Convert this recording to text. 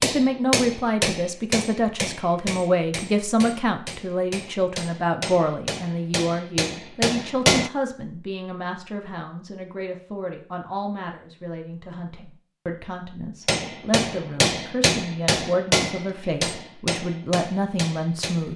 He could make no reply to this because the Duchess called him away to give some account to Lady Chiltern about Goarly and the URU. Lady Chiltern's husband being a master of hounds and a great authority on all matters relating to hunting. Lord Countenance left the room, cursing the unwardness of her fate, which would let nothing run smooth.